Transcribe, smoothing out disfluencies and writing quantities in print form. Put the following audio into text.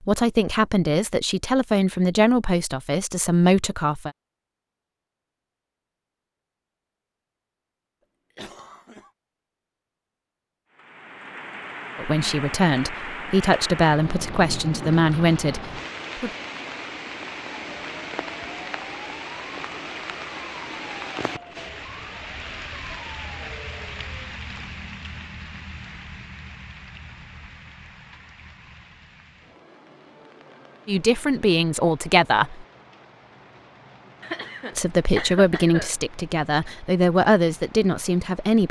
What I think happened is that she telephoned from the General Post Office to some motor car firm. But when she returned, he touched a bell and put a question to the man who entered. Two different beings altogether. Parts of the picture were beginning to stick together, though there were others that did not seem to have any